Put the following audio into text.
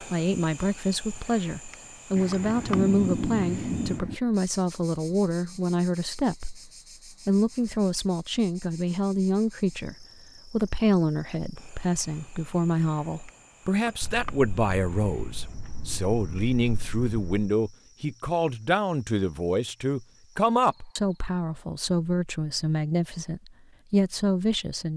I ate my breakfast with pleasure, and was about to remove a plank to procure myself a little water when I heard a step, and looking through a small chink I beheld a young creature, with a pail on her head, passing before my hovel. Perhaps that would buy a rose. So, leaning through the window, he called down to the voice to come up. So powerful, so virtuous and magnificent, yet so vicious and